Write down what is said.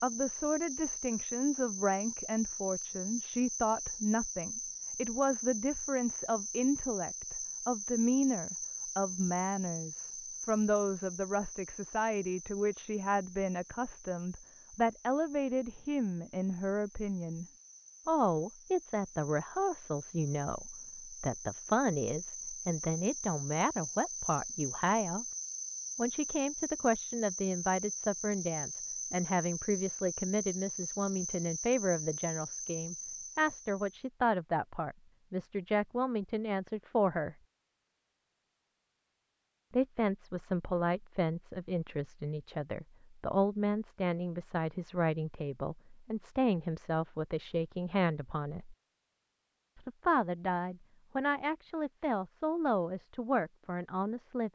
Of the sordid distinctions of rank and fortune she thought nothing. It was the difference of intellect, of demeanor, of manners, from those of the rustic society to which she had been accustomed, that elevated him in her opinion. "Oh, it's at the rehearsals, you know, that the fun is, and then it don't matter what part you have." When she came to the question of the invited supper and dance, and having previously committed Mrs. Wilmington in favor of the general scheme, asked her what she thought of that part, Mr. Jack Wilmington answered for her. They fenced with some polite fence of interest in each other, the old man standing beside his writing table and staying himself with a shaking hand upon it. "Father died when I actually fell so low as to work for an honest living.